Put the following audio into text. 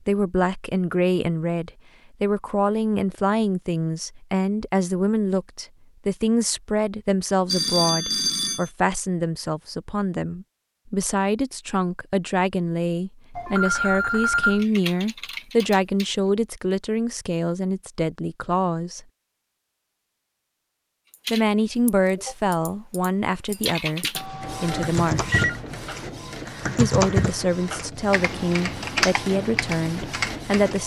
They were black and grey and red. They were crawling and flying things, and, as the women looked, the things spread themselves abroad, or fastened themselves upon them. Beside its trunk a dragon lay, and as Heracles came near, the dragon showed its glittering scales and its deadly claws. The man-eating birds fell, one after the other, into the marsh. He ordered the servants to tell the king that he had returned, and that the